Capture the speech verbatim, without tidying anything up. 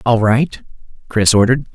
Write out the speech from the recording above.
"All right," Chris ordered.